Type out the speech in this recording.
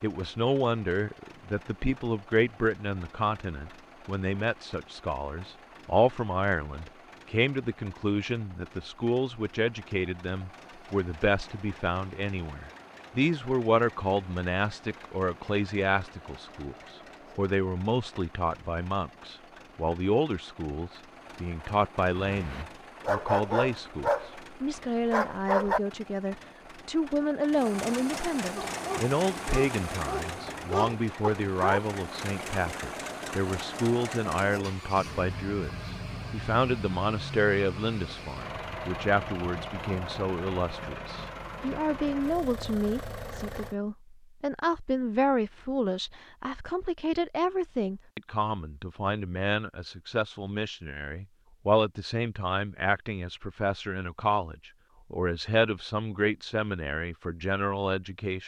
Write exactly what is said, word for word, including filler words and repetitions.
It was no wonder that the people of Great Britain and the continent, when they met such scholars, all from Ireland, came to the conclusion that the schools which educated them were the best to be found anywhere. These were what are called monastic or ecclesiastical schools, for they were mostly taught by monks, while the older schools, being taught by laymen, are called lay schools. Miss Grail and I will go together, two women alone and independent. In old pagan times, long before the arrival of Saint Patrick, there were schools in Ireland taught by Druids. He founded the monastery of Lindisfarne, which afterwards became so illustrious. You are being noble to me, said the girl, and I've been very foolish. I've complicated everything. It's common to find a man a successful missionary, while at the same time acting as professor in a college, or as head of some great seminary for general education.